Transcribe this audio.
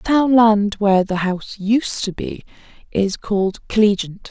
Townland where the house used to be is called Collegiant.